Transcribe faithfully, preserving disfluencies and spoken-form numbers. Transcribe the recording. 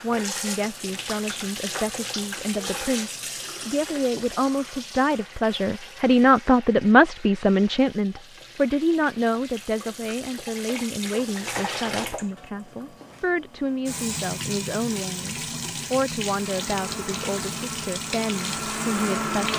One can guess the astonishment of Bécafigue and of the prince. Déroulède would almost have died of pleasure, had he not thought that it must be some enchantment. For did he not know that Désirée and her lady-in-waiting were shut up in the castle? Preferred to amuse himself in his own way, or to wander about with his older sister, Fanny, whom he had specially